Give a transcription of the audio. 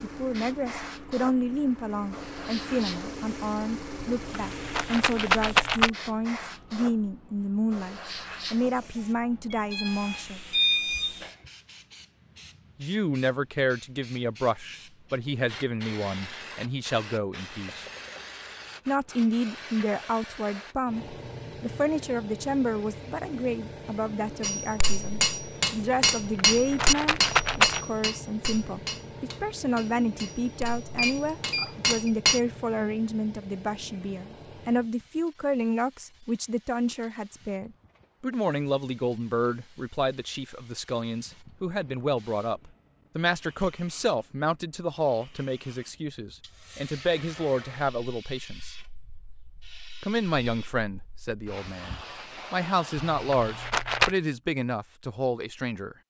Before Medras could only limp along, and Cinnamon, unarmed, looked back and saw the bright steel points gleaming in the moonlight, and made up his mind to die as a monster. You never cared to give me a brush, but he has given me one, and he shall go in peace. Not indeed in their outward pomp. The furniture of the chamber was but a grade above that of the artisan. The dress of the great man was coarse and simple. If personal vanity peeped out anywhere, it was in the careful arrangement of the bushy beard, and of the few curling locks which the tonsure had spared. "Good morning, lovely golden bird," replied the chief of the scullions, who had been well brought up. The master cook himself mounted to the hall to make his excuses, and to beg his lord to have a little patience. "Come in, my young friend," said the old man. "My house is not large, but it is big enough to hold a stranger.